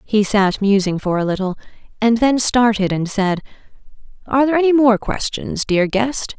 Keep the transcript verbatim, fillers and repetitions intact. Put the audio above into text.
He sat musing for a little, and then started and said, "Are there any more questions, dear guest?"